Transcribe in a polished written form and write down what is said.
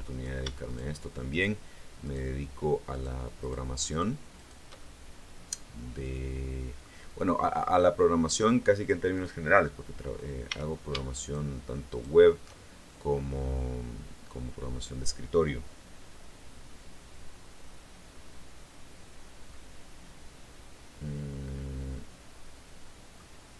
oportunidad de dedicarme a esto. También me dedico a la programación a la programación casi que en términos generales, porque hago programación tanto web como programación de escritorio.